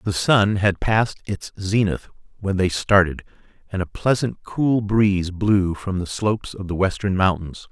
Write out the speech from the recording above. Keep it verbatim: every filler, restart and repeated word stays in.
The sun had passed its zenith when they started, and a pleasant, cool breeze blew from the slopes of the western mountains.